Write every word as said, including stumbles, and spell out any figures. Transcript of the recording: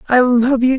I love you.